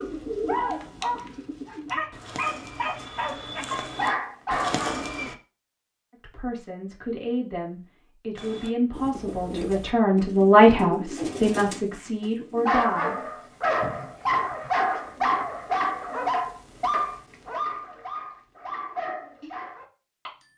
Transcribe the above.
Persons could aid them. It will be impossible to return to the lighthouse. They must succeed or die.